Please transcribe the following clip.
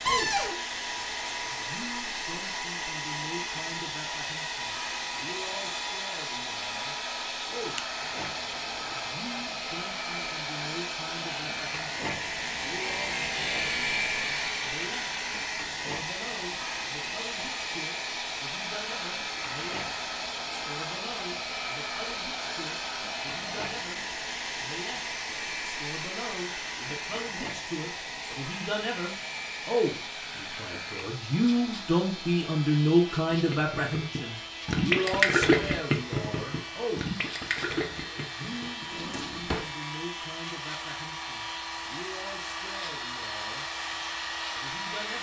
Hey, you don't think I'm the most kind of apprehension. We're all scared, you know. Hey, you don't think I'm the most kind of apprehension. We're all scared, you know. Relax. Say hello to the puddle hip trick. If you've done that one, relax. Say hello to the puddle hip trick. If you've done that one, relax. Say below in the puddle hitch to it. If you've done ever. Oh, you quiet bird, you don't be under no kind of apprehension. We're all scared, we are. Oh, you don't be under no kind of apprehension. We're all scared, we are. If you've done ever.